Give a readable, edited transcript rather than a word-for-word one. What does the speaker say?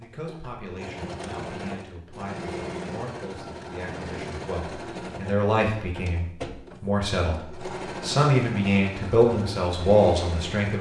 Because population now began to apply themselves more closely to the acquisition of wealth, and their life became more settled. Some even began to build themselves walls on the strength of